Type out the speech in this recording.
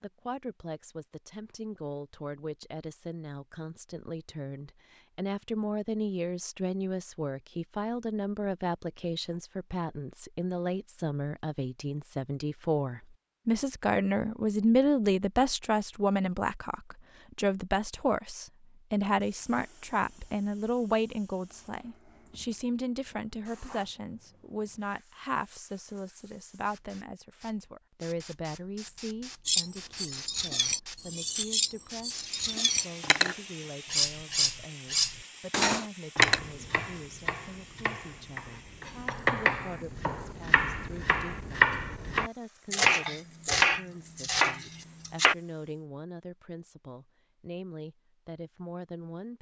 The quadruplex was the tempting goal toward which Edison now constantly turned, and after more than a year's strenuous work, he filed a number of applications for patents in the late summer of 1874. Mrs. Gardner was admittedly the best-dressed woman in Black Hawk, drove the best horse, and had a smart trap and a little white and gold sleigh. She seemed indifferent to her possessions, was not half so solicitous about them as her friends were. There is a battery C and a key K. When the key is depressed, current flows through the relay coils of A, but no magnetism is produced as they oppose each other. Passed the quadruplex passes through the duplex. Let us consider the turn system, after noting one other principle, namely, that if more than one